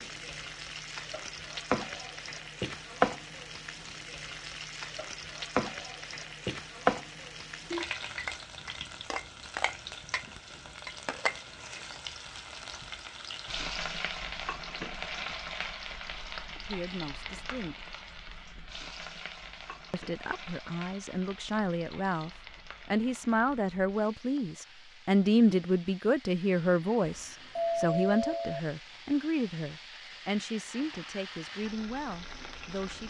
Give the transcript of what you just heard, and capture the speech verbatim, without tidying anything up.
Weird mouse distinct. Lifted up her eyes and looked shyly at Ralph, and he smiled at her well pleased, and deemed it would be good to hear her voice. So he went up to her and greeted her, and she seemed to take his greeting well, though she